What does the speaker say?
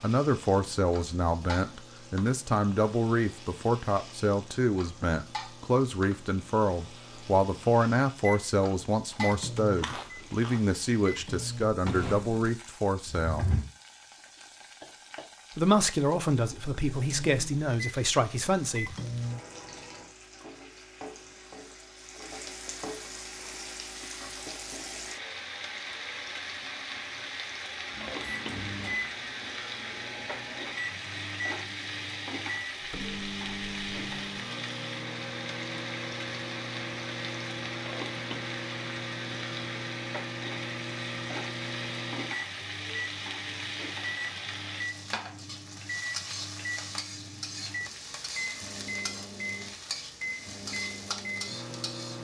Another foresail was now bent, and this time double reefed before topsail 2 was bent, close reefed and furled, while the fore and aft foresail was once more stowed, leaving the Sea Witch to scud under double reefed foresail. The muscular often does it for the people he scarcely knows if they strike his fancy.